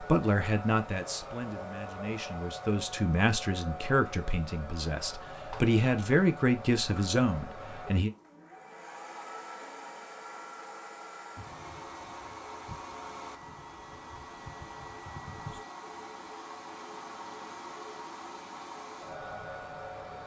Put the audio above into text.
Butler had not that splendid imagination which those two masters in character painting possessed, but he had very great gifts of his own, and he